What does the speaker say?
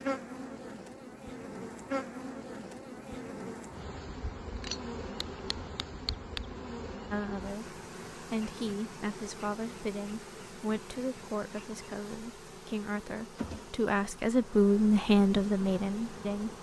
And he, at his father's bidding, went to the court of his cousin, King Arthur, to ask as a boon the hand of the maiden.